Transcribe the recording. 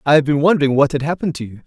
I've been wondering what had happened to you.